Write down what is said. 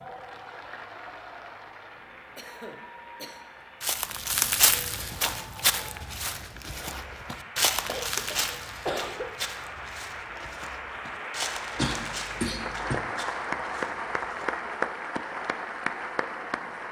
(no speech)